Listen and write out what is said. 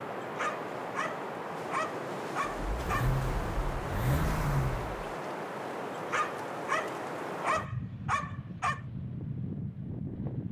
(no speech)